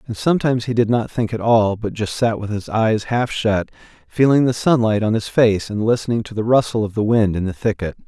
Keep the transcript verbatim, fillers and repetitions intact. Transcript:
And sometimes he did not think at all, but just sat with his eyes half shut, feeling the sunlight on his face and listening to the rustle of the wind in the thicket.